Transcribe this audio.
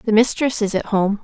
The mistress is at home.